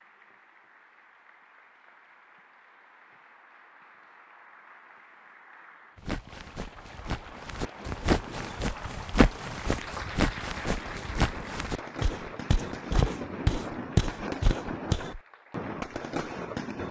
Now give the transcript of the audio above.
(no speech)